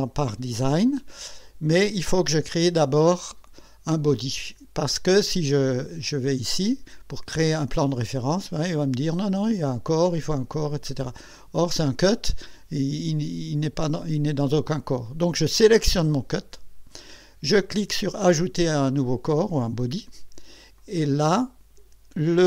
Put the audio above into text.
par design, mais il faut que je crée d'abord un body, parce que si je vais ici pour créer un plan de référence, il va me dire non, il y a un corps, il faut un corps, etc. Or c'est un cut, il n'est dans aucun corps. Donc je sélectionne mon cut, je clique sur ajouter un nouveau corps ou un body, et là le